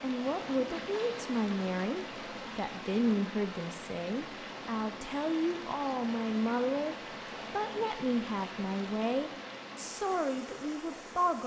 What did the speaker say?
And what were the words, my Mary, that then you heard them say? I'll tell you all, my mother, but let me have my way. Sorry that we were boggled.